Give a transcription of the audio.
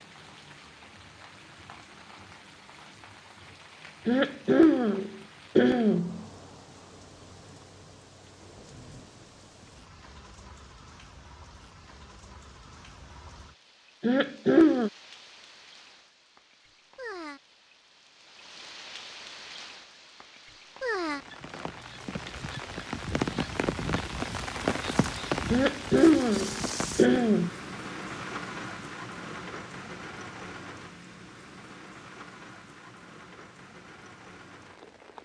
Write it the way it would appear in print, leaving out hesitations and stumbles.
(no speech)